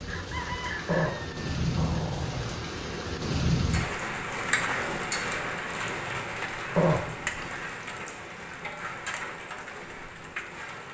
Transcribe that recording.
(no speech)